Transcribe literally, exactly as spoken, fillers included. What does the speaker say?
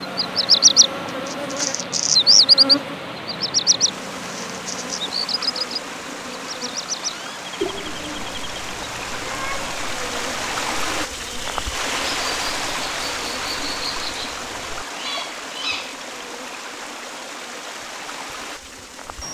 (no speech)